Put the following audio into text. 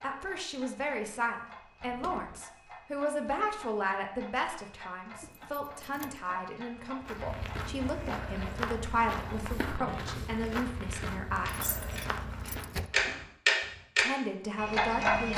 At first she was very silent, and Lawrence, who was a bashful lad at the best of times, felt tongue-tied and uncomfortable. She looked at him through the twilight with reproach and aloofness in her eyes. Tended to have a dark blue